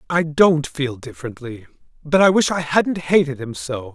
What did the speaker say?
I don't feel differently, but I wish I hadn't hated him so.